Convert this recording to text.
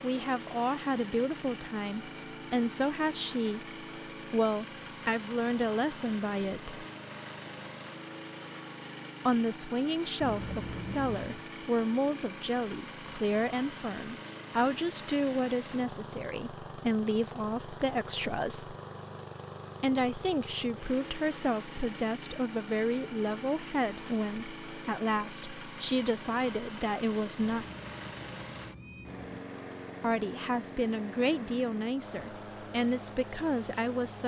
We have all had a beautiful time, and so has she. Well, I've learned a lesson by it. On the swinging shelf of the cellar were molds of jelly, clear and firm. I'll just do what is necessary and leave off the extras. And I think she proved herself possessed of a very level head when, at last, she decided that it was not. The party has been a great deal nicer, and it's because I was such